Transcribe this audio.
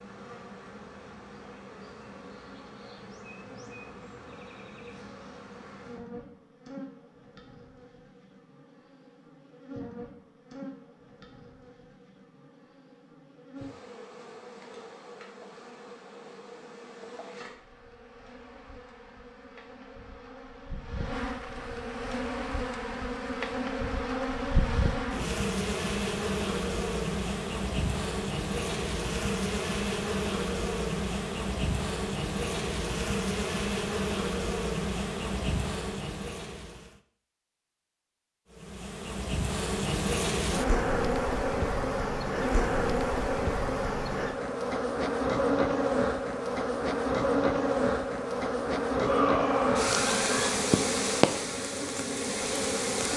(no speech)